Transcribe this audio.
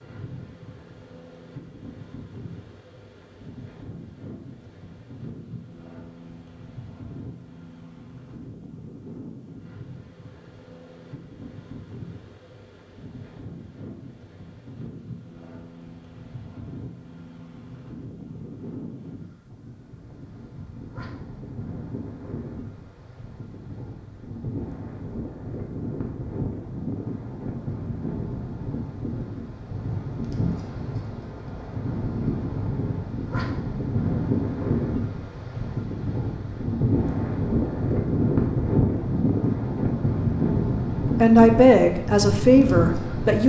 And I beg, as a favour, that you